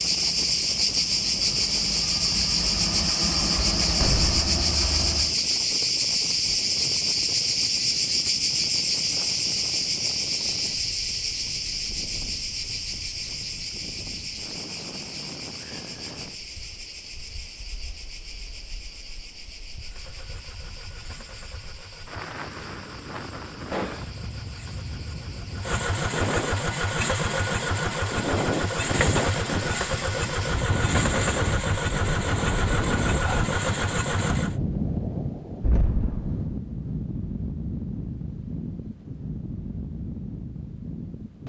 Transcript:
(no speech)